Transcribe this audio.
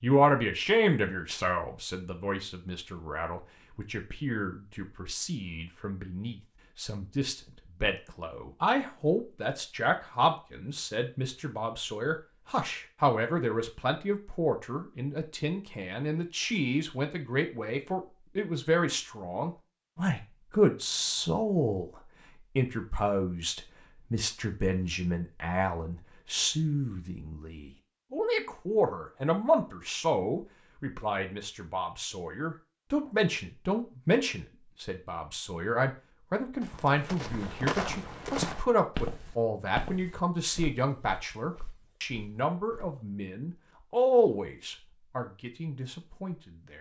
"You ought to be ashamed of yourselves," said the voice of Mr. Rattle, which appeared to proceed from beneath some distant bedclothes. "I hope that's Jack Hopkins," said Mr. Bob Sawyer. "Hush! However, there was plenty of porter in a tin can, and the cheese went a great way, for it was very strong." "My good soul!" interposed Mr. Benjamin Allen, soothingly. "Only a quarter, and a month or so," replied Mr. Bob Sawyer. "Don't mention it," said Bob Sawyer. "I'm rather confined for room here, but you must put up with all that when you come to see a young bachelor. A number of men always are getting disappointed there."